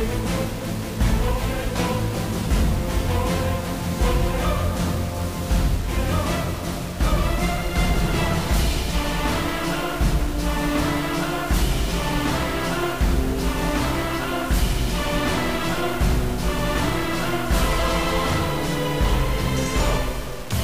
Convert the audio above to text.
(no speech)